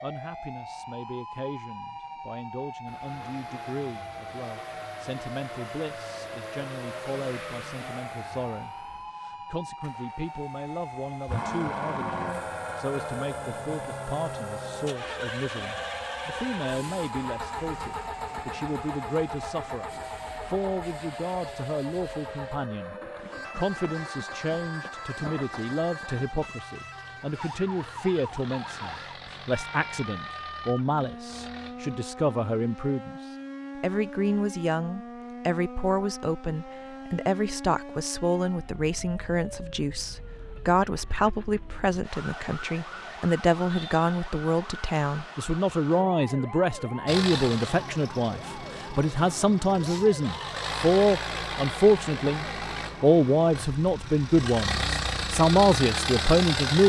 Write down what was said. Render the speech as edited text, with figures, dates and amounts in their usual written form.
Unhappiness may be occasioned by indulging an undue degree of love. Sentimental bliss is generally followed by sentimental sorrow. Consequently, people may love one another too ardently, so as to make the thought of parting a source of misery. The female may be less faulty, but she will be the greater sufferer, for with regard to her lawful companion, confidence is changed to timidity, love to hypocrisy, and a continual fear torments her, lest accident or malice should discover her imprudence. Every green was young, every pore was open, and every stalk was swollen with the racing currents of juice. God was palpably present in the country, and the devil had gone with the world to town. This would not arise in the breast of an amiable and affectionate wife, but it has sometimes arisen, for, unfortunately, all wives have not been good ones. Salmasius, the opponent of